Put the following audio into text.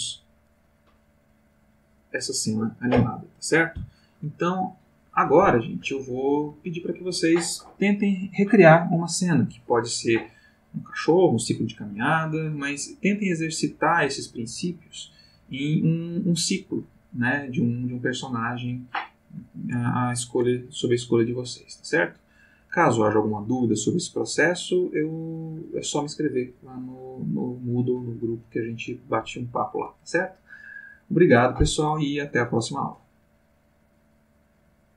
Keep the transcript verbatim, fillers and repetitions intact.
essa cena animada, tá certo? Então, agora, gente, eu vou pedir para que vocês tentem recriar uma cena, que pode ser um cachorro, um ciclo de caminhada, mas tentem exercitar esses princípios em um, um ciclo, né, de, um, de um personagem a, a escolha, sobre a escolha de vocês, tá certo? Caso haja alguma dúvida sobre esse processo, eu, é só me inscrever lá no, no Moodle, no grupo, que a gente bate um papo lá, tá certo? Obrigado, pessoal, e até a próxima aula.